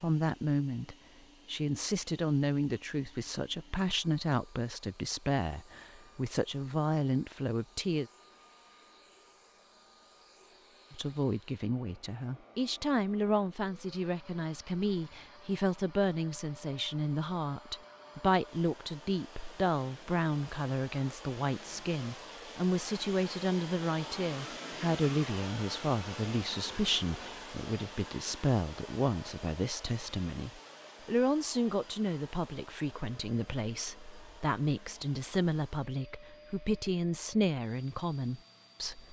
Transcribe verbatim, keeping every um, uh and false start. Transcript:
From that moment she insisted on knowing the truth with such a passionate outburst of despair, with such a violent flow of tears, to avoid giving way to her. Each time Laurent fancied he recognized Camille, he felt a burning sensation in the heart. Bite looked a deep, dull brown colour against the white skin, and was situated under the right ear. Had Olivier and his father the least suspicion, it would have been dispelled at once by this testimony. Laurent soon got to know the public frequenting the place, that mixed and dissimilar public who pity and sneer in common.